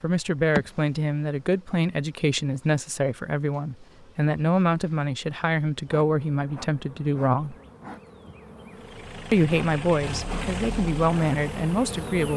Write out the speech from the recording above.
For Mr. Bear explained to him that a good plain education is necessary for everyone, and that no amount of money should hire him to go where he might be tempted to do wrong. You hate my boys, because they can be well-mannered and most agreeable